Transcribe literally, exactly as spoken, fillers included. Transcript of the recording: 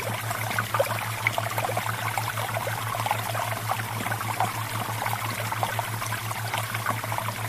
(no speech)